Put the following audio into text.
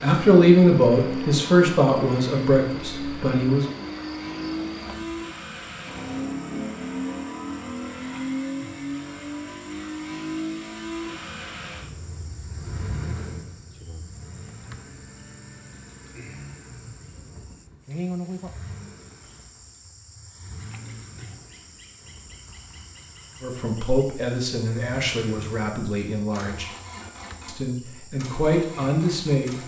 After leaving the boat, his first thought was of breakfast, but he was from Pope, Edison, and Ashley was rapidly enlarged. And quite undismayed,